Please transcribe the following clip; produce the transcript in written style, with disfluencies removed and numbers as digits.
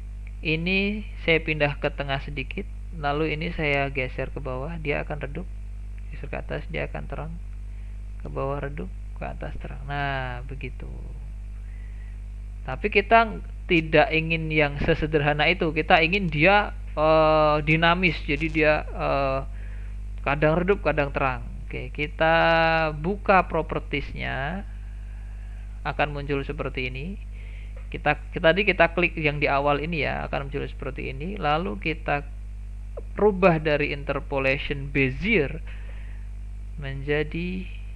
Ini saya pindah ke tengah sedikit, lalu ini saya geser ke bawah, dia akan redup. Geser ke atas, dia akan terang. Ke bawah redup, ke atas terang. Nah, begitu. Tapi kita tidak ingin yang sesederhana itu. Kita ingin dia dinamis, jadi dia kadang redup, kadang terang. Oke, kita buka propertiesnya, akan muncul seperti ini. Tadi kita klik yang di awal ini ya, akan muncul seperti ini. Lalu kita rubah dari interpolation Bezier menjadi